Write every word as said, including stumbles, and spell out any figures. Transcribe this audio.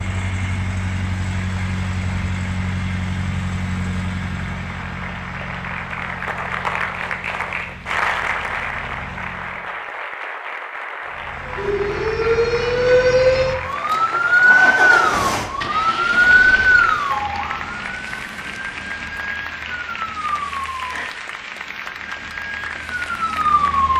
(no speech)